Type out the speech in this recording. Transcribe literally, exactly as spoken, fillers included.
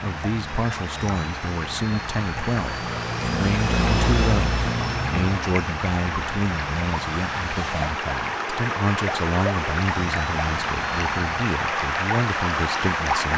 Of these partial storms there were soon ten or twelve, ranged in two rows, me and Jordan bowed between them all as yet amplified clouds. Distant objects along the boundaries of the landscape were revealed with wonderful distinctness in